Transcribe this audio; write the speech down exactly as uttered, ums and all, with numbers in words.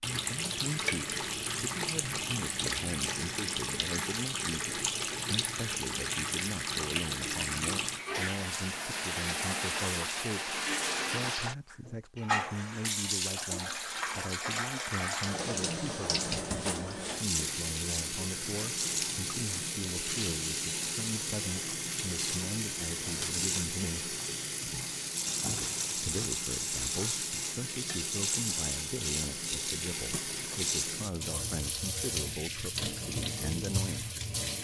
Perhaps this explanation may be the right one, but I should like to have some other piece of it that my fingers lying around upon the floor, and see how she will feel with this strange presence and this commanded attitude given to me. Today, for example, Circus was broken by a very unexpected ripple, which has caused our friend considerable perplexity and annoyance.